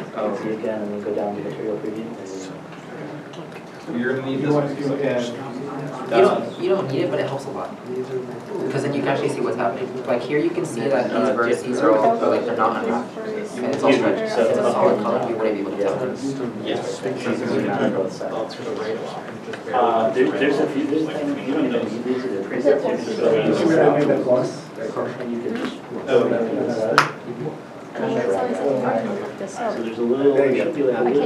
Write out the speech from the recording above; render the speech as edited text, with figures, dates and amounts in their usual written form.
See again, and then go down to material preview. You're going to need this one. You don't need it, but it helps a lot. Because then you can actually see what's happening. Like here you can see that these vertices are all, like they're not unwrapped. And it's all stretched. So it's a solid color, you wouldn't be able to tell. Yes. There's a few, there's things, you don't even need these, they're presets. And you can just so there's a little